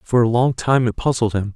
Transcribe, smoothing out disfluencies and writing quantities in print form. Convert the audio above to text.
For a long time it puzzled him.